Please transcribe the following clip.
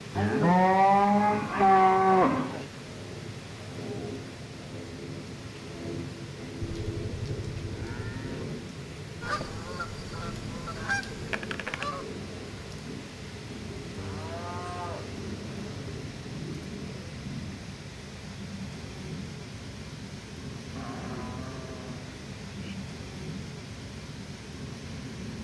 (no speech)